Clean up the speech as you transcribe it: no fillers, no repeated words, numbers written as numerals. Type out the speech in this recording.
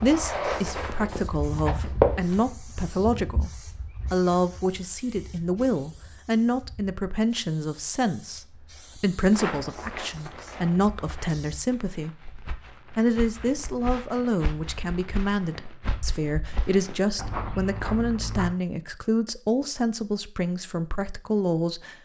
This is practical love and not pathological, a love which is seated in the will and not in the propensions of sense, in principles of action and not of tender sympathy. And it is this love alone which can be commanded. Sphere, it is just when the common understanding excludes all sensible springs from practical laws